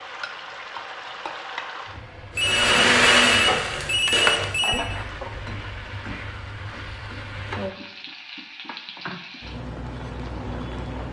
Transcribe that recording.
(no speech)